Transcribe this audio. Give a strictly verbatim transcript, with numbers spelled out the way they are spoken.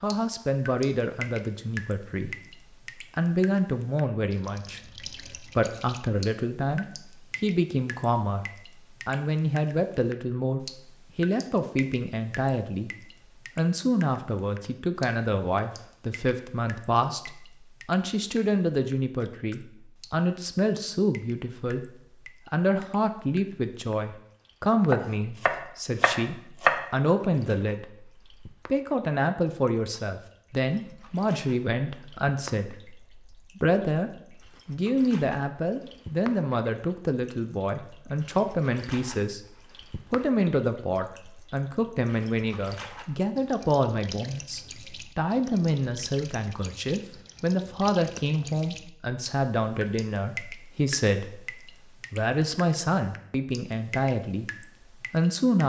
Her husband buried her under the juniper tree and began to mourn very much. But after a little time, he became calmer, and when he had wept a little more, he left off weeping entirely, and soon afterwards he took another wife. The fifth month passed, and she stood under the juniper tree, and it smelled so beautiful, and her heart leaped with joy. "Come with me," said she, and opened the lid. "Pick out an apple for yourself." Then Margery went and said, "Brother, give me the apple." Then the mother took the little boy and chopped him in pieces, put him into the pot, and cooked him in vinegar. Gathered up all my bones, tied them in a silk handkerchief. When the father came home and sat down to dinner, he said, "Where is my son?" weeping entirely, and soon